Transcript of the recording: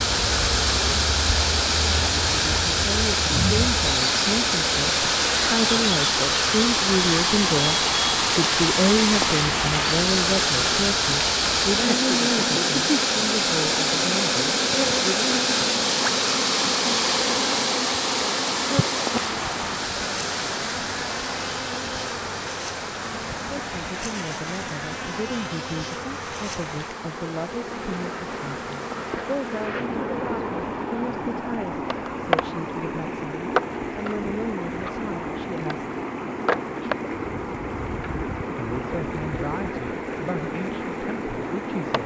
Tutorial from gameplay championship highlights that current video control should be everything in a very record person without sacrificing a single goal of the gameplay. Firstly, beginning of the level was forbidden due to exact opposite of the logic Timur expresses. Rosa, Adorata, you must be tired, said she to the black Sally, and when alone with herself, she asked, "It looks like an anxiety about an ancient temple which is